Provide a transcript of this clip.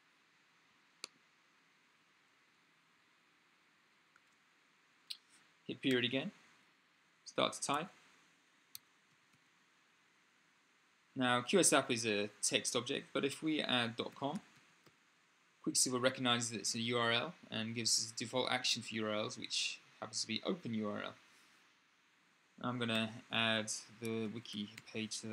Hit period again, start to type. Now QSApp is a text object, but if we add .com, Quicksilver recognizes that it's a URL and gives us a default action for URLs, which happens to be open URL. I'm going to add the wiki page to that.